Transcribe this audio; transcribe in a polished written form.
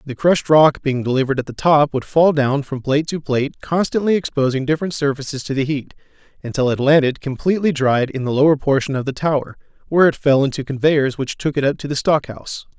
The crushed rock being delivered at the top would fall down from plate to plate, constantly exposing different surfaces to the heat, until it landed completely dried in the lower portion of the tower, where it fell into conveyors which took it up to the stockhouse.